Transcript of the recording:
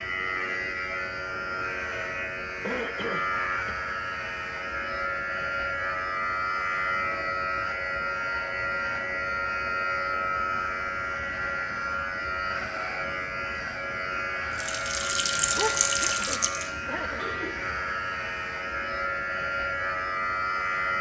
(no speech)